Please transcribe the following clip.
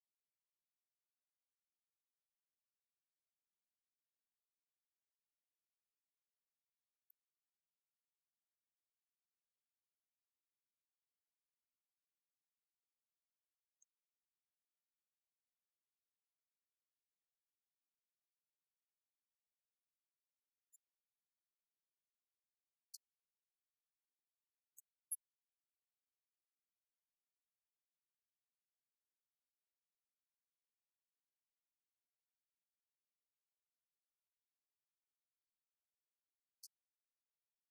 (no speech)